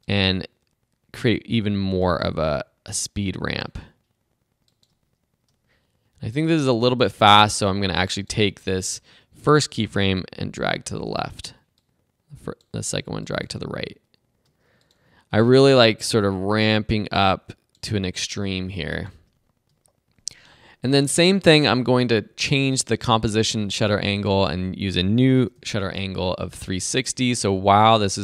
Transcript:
and create even more of a speed ramp. I think this is a little bit fast, so I'm going to actually take this first keyframe and drag to the left. The second one drag to the right. I really like sort of ramping up to an extreme here. And then same thing, I'm going to change the composition shutter angle and use a new shutter angle of 360. So while this is